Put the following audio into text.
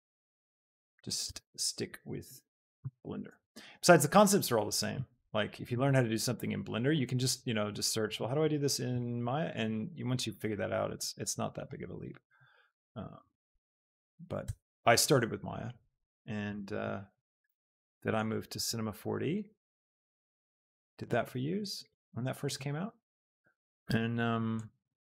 Just stick with Blender. Besides, the concepts are all the same. Like if you learn how to do something in Blender, you can just, you know, just search, well, how do I do this in Maya? And once you figure that out, it's not that big of a leap. But I started with Maya, and then I moved to Cinema 4D. Did that for years when that first came out. And